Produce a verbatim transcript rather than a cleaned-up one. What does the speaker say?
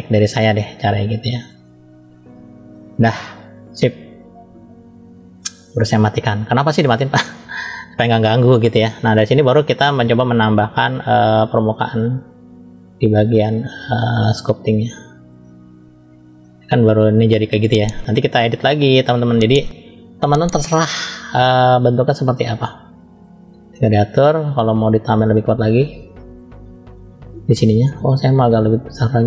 dari saya deh caranya gitu ya. Dah, sip. Baru saya matikan. Kenapa sih dimatiin Pak? Supaya nggak ganggu gitu ya. Nah dari sini baru kita mencoba menambahkan uh, permukaan di bagian uh, sculptingnya. Kan baru ini jadi kayak gitu ya. Nanti kita edit lagi teman-teman. Jadi teman-teman terserah uh, bentuknya seperti apa. Tinggal diatur. Kalau mau ditambah lebih kuat lagi di sininya. Oh saya mau agak lebih besar lagi.